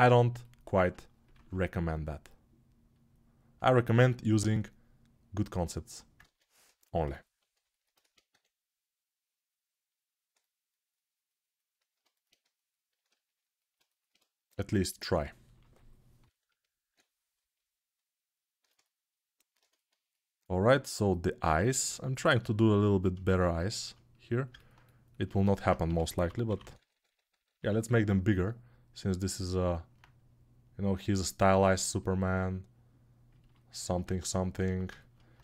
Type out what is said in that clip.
I don't quite recommend that. I recommend using good concepts only. At least try. Alright, so the eyes. I'm trying to do a little bit better eyes here. It will not happen most likely, but yeah, let's make them bigger, since this is a, you know, he's a stylized Superman, something.